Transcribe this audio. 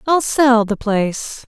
I'll sell the place.